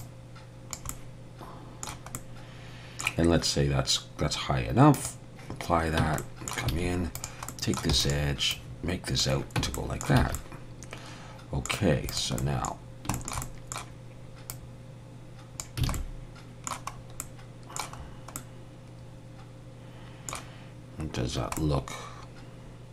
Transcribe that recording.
And let's say that's high enough. Apply that, come in, take this edge, make this out to go like that. Okay, so now does that look